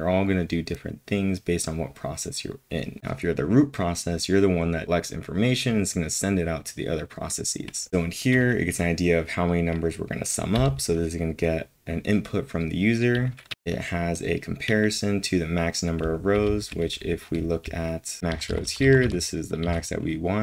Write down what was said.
They're all going to do different things based on what process you're in. Now, if you're the root process, you're the one that collects information and is going to send it out to the other processes. So in here, it gets an idea of how many numbers we're going to sum up. So this is going to get an input from the user. It has a comparison to the max number of rows, which if we look at max rows here, this is the max that we want.